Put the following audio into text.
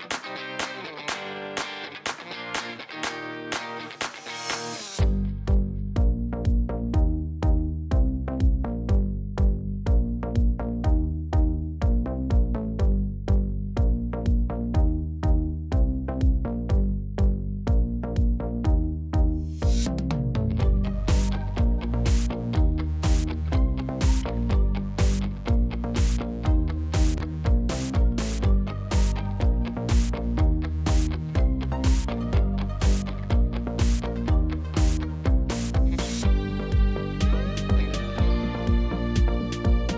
(no speech)